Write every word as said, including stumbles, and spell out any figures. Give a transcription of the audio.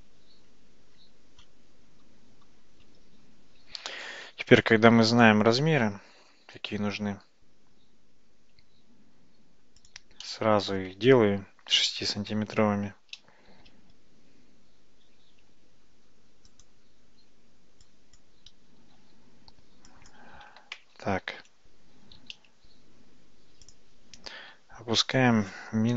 Теперь, когда мы знаем размеры, какие нужны, сразу их делаю шестисантиметровыми. Так. Опускаем минус.